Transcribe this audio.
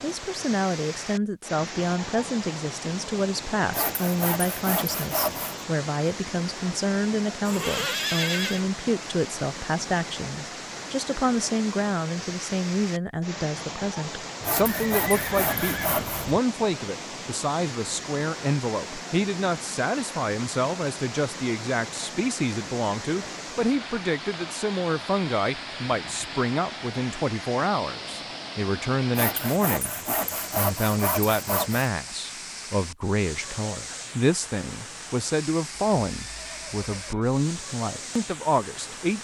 This personality extends itself beyond present existence to what is past only by consciousness, whereby it becomes concerned and accountable, owns and imputes to itself past actions, just upon the same ground and for the same reason as it does the present. Something that looked like beef, one flake of it, the size of a square envelope. He did not satisfy himself as to just the exact species it belonged to, but he predicted that similar fungi might spring up within 24 hours. He returned the next morning and found a gelatinous mass of grayish color. This thing was said to have fallen with a brilliant light. 10th of August,